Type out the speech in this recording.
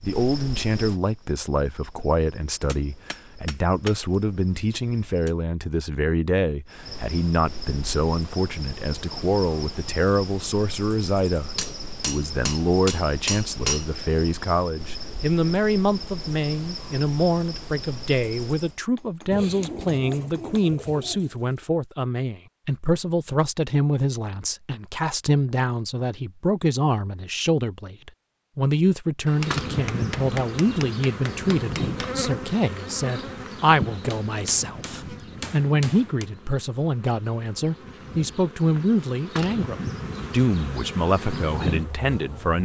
The old enchanter liked this life of quiet and study, and doubtless would have been teaching in Fairyland to this very day, had he not been so unfortunate as to quarrel with the terrible sorcerer Zeida, who was then Lord High Chancellor of the Fairies' College. In the merry month of May, in a morn at break of day, with a troop of damsels playing, the Queen forsooth went forth a-maying. And Perceval thrust at him with his lance, and cast him down so that he broke his arm and his shoulder blade. When the youth returned to the king and told how rudely he had been treated, Sir Kay said, "I will go myself." And when he greeted Perceval and got no answer, he spoke to him rudely and angrily. Doom which Malefico had intended for a